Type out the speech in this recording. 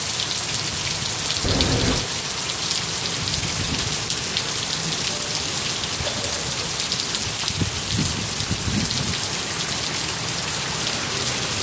(no speech)